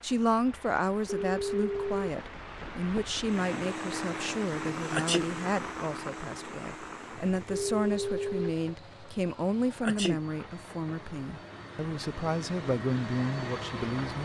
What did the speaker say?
She longed for hours of absolute quiet, in which she might make herself sure that her malady had also passed away, and that the soreness which remained came only from the memory of former pain. I will surprise her by going beyond what she believes me.